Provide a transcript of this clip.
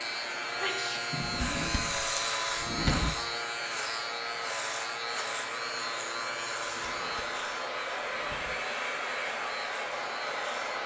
(no speech)